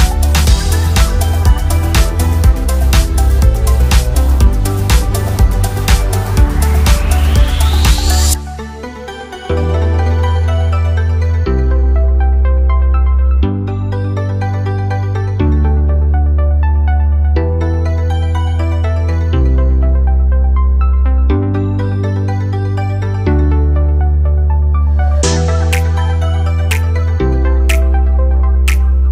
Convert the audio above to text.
(no speech)